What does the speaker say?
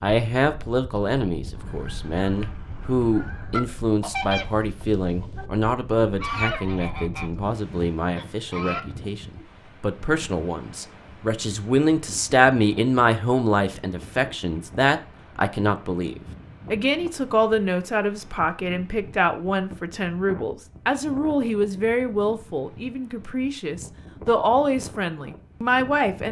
I have political enemies, of course, men who, influenced by party feeling, are not above attacking methods and possibly my official reputation, but personal ones, wretches willing to stab me in my home life and affections, that I cannot believe. Again, he took all the notes out of his pocket and picked out one for 10 rubles. As a rule, he was very willful, even capricious, though always friendly. My wife and